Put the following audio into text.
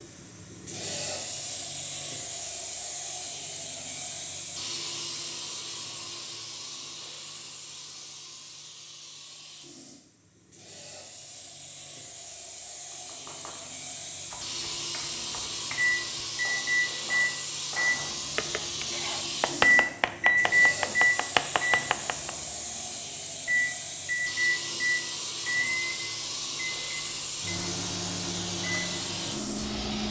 (no speech)